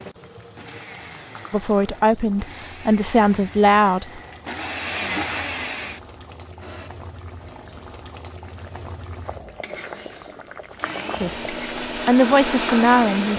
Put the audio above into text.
before it opened, and the sounds of loud and the voice of Fanarin, who